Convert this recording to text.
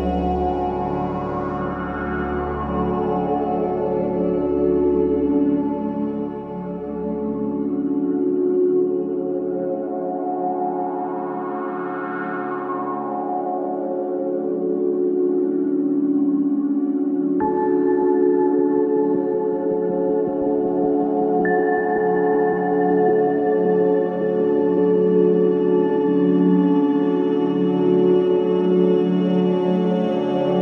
(no speech)